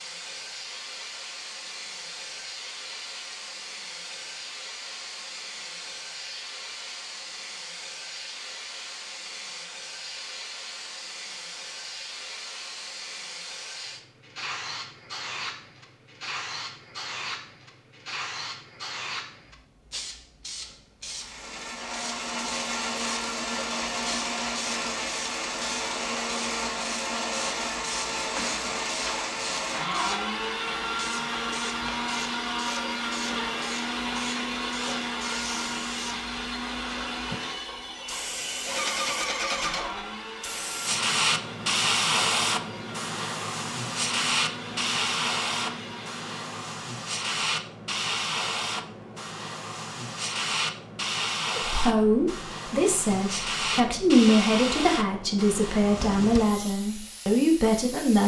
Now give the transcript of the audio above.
Oh, this said, Captain Nemo headed to the hatch and disappeared down the ladder. Are you better than that?